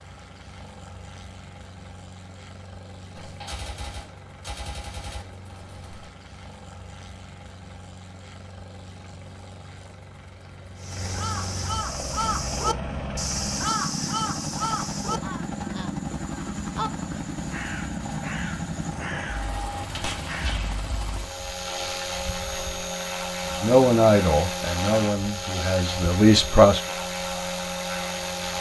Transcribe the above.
No one idle, and no one who has the least prospect